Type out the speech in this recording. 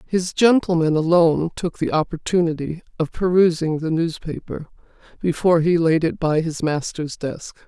His gentleman alone took the opportunity of perusing the newspaper before he laid it by his master's desk.